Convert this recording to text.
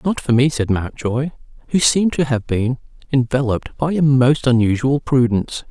"Not for me," said Mountjoy, who seemed to have been enveloped by a most unusual prudence.